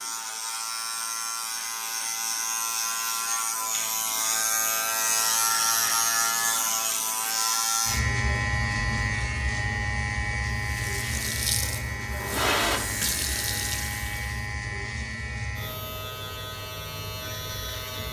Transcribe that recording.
(no speech)